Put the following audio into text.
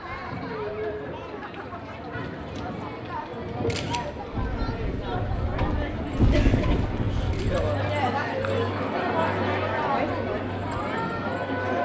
(no speech)